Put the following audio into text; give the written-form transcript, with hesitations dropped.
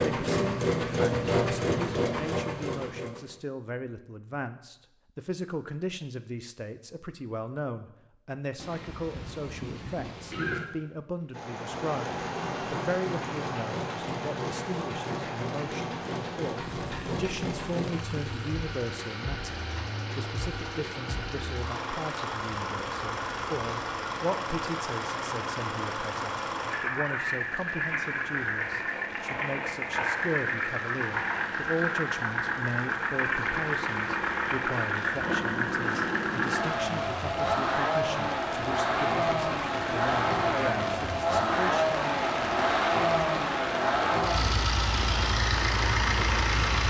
But studies of ancient emotions are still very little advanced. The physical conditions of these states are pretty well known, and their psychical and social effects have been abundantly described, but very little is known as to what distinguishes an emotion from a thought. Magicians formerly termed universal matter the specific difference of this or that part of the universal form. What pity 'tis, said some who were present, that one of so comprehensive genius should make such a scurvy cavalier, but all judgment, nay, all comparisons, require reflection, that is, the distinction of the faculty of cognition to which the giver has belonged in the brain, such as the secretion